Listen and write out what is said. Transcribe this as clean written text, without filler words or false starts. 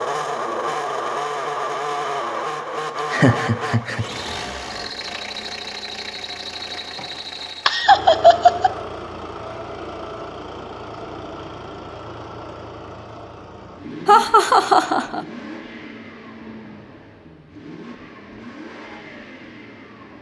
(no speech)